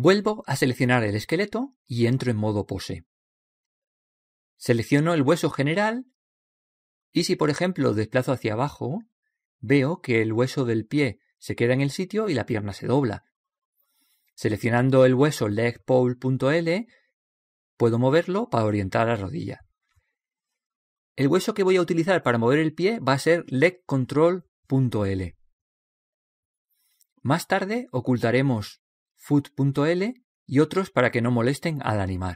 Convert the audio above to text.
Vuelvo a seleccionar el esqueleto y entro en modo pose. Selecciono el hueso general y si por ejemplo desplazo hacia abajo, veo que el hueso del pie se queda en el sitio y la pierna se dobla. Seleccionando el hueso legpole.l puedo moverlo para orientar la rodilla. El hueso que voy a utilizar para mover el pie va a ser legcontrol.l. Más tarde ocultaremos foot.l y otros para que no molesten al animal.